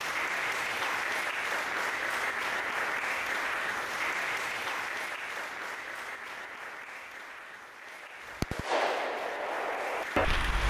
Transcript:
(no speech)